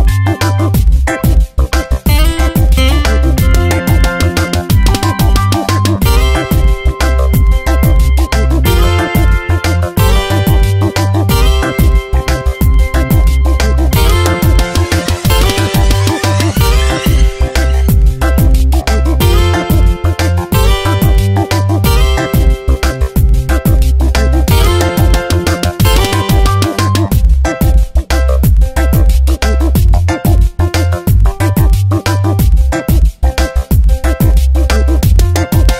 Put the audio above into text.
(no speech)